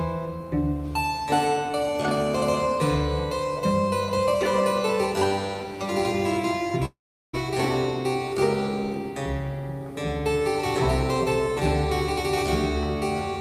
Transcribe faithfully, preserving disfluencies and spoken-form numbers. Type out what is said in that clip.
(no speech)